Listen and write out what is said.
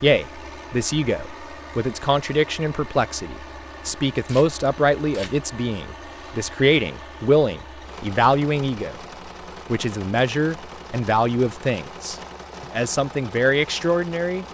Yea, this ego, with its contradiction and perplexity, speaketh most uprightly of its being, this creating, willing, evaluating ego, which is the measure and value of things, as something very extraordinary